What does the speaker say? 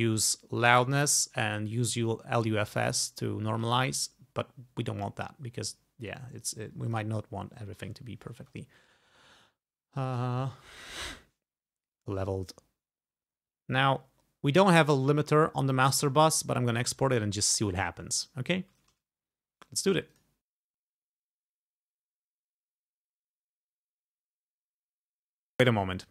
use loudness and use LUFS to normalize, but we don't want that because yeah, we might not want everything to be perfectly leveled. Now, we don't have a limiter on the master bus, but I'm going to export it and just see what happens. Okay, let's do it. Wait a moment.